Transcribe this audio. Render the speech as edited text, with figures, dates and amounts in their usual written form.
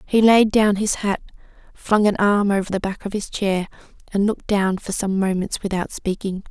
He laid down his hat, flung an arm over the back of his chair, and looked down for some moments without speaking.